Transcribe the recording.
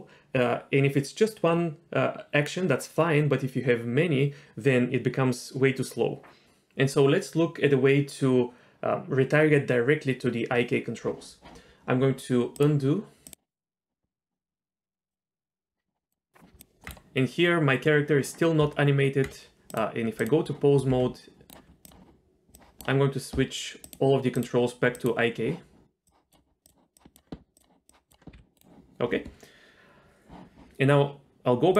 And if it's just one action, that's fine. But if you have many, then it becomes way too slow. And so let's look at a way to retarget directly to the IK controls. I'm going to undo. And here my character is still not animated. And if I go to pose mode, I'm going to switch all of the controls back to IK. Okay. And now I'll go back